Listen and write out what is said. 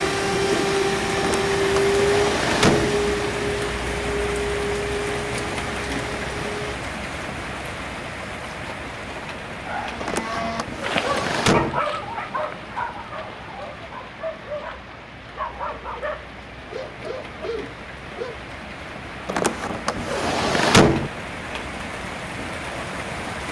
(no speech)